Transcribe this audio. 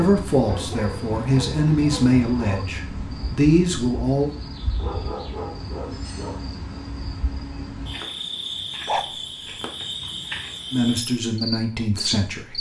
However false, therefore, his enemies may allege, these will all ministers in the 19th century.